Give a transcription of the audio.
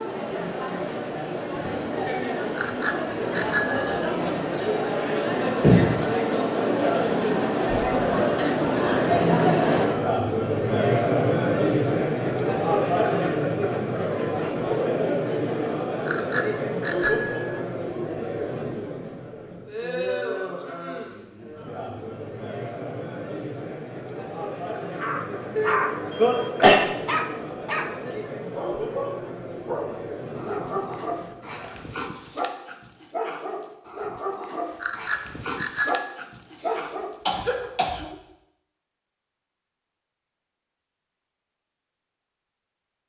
(no speech)